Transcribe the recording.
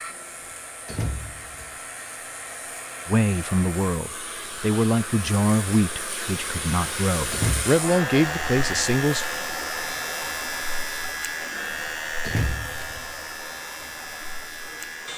Way from the world, they were like the jar of wheat which could not grow. Revlon gave the place a single...